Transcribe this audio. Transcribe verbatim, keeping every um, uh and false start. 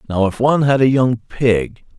Now if one had a young pig,